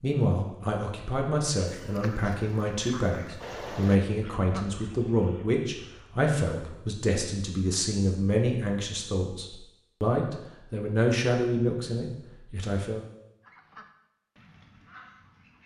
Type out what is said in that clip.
Meanwhile, I occupied myself in unpacking my 2 bags and making acquaintance with the room, which, I felt, was destined to be the scene of many anxious thoughts. Light, there were no shadowy nooks in it, yet I felt